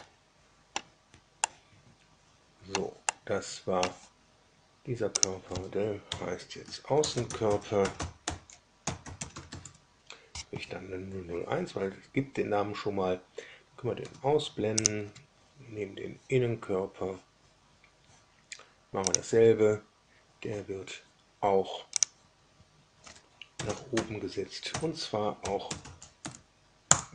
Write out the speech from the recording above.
So, das war dieser Körper, der heißt jetzt Außenkörper. Ich dann 001, weil es gibt den Namen schon mal. Dann können wir den ausblenden, nehmen den Innenkörper, machen wir dasselbe. Der wird auch nach oben gesetzt, und zwar auch